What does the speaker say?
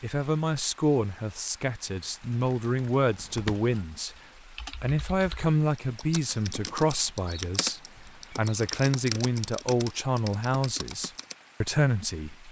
if ever my scorn hath scattered mouldering words to the winds, and if I have come like a besom to cross spiders, and as a cleansing wind to old charnel houses, for eternity